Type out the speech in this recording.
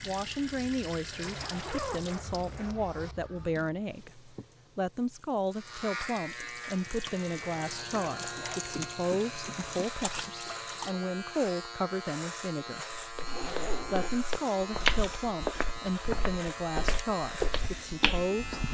Wash and drain the oysters and put them in salt and water that will bear an egg. Let them scald till plump and put them in a glass jar with some cloves and whole peppers, and when cold, cover them with vinegar. Let them scald till plump and put them in a glass jar with some cloves